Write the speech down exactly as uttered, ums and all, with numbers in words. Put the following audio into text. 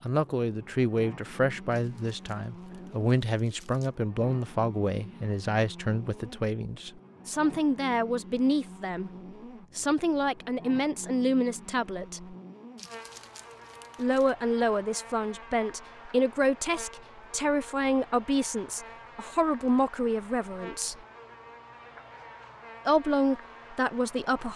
Unluckily, the tree waved a fresh by this time, a wind having sprung up and blown the fog away, and his eyes turned with its wavings. Something there was beneath them. Something like an immense and luminous tablet. Lower and lower this flange bent, in a grotesque, terrifying obeisance, a horrible mockery of reverence. Oblong, that was the upper